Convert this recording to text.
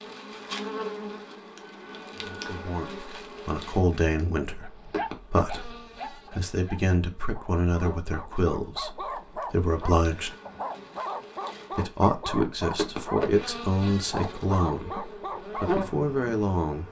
warm on a cold day in winter. But as they began to prick one another with their quills, they were obliged. It ought to exist for its own sake alone, but before very long